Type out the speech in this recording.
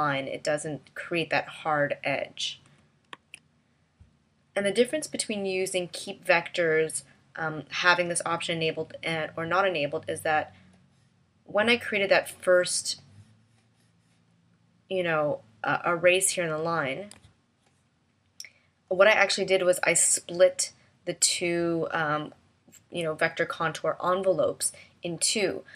line. It doesn't create that hard edge. And the difference between using keep vectors, having this option enabled or not enabled, is that when I created that first, erase here in the line, what I actually did was I split the two, vector contour envelopes in two.